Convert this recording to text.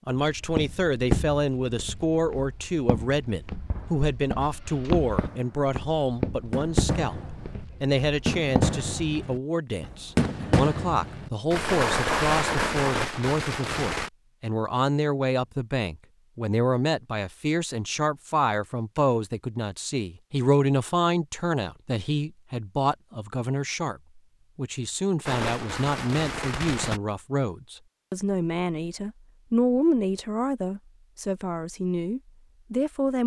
On March 23rd, they fell in with a score or two of redmen who had been off to war and brought home but one scalp, and they had a chance to see a war dance. At 1 o'clock, the whole force had crossed the ford north of the fort and were on their way up the bank when they were met by a fierce and sharp fire from foes they could not see. He rode in a fine turnout that he had bought of Governor Sharp, which he soon found out was not meant for use on rough roads. He was no man-eater, nor woman-eater either, so far as he knew. Therefore they